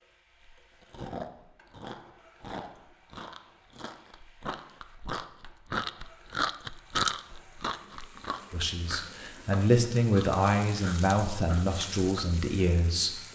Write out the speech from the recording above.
bushes, and listening with eyes and mouth and nostrils and ears.